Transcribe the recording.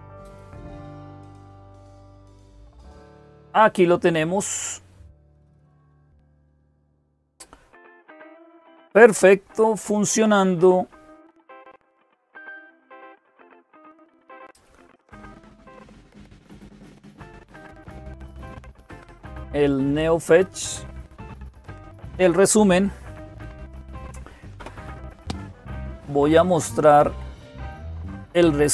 Aquí lo tenemos. Perfecto, funcionando. El NeoFetch. El resumen. Voy a mostrar el resumen.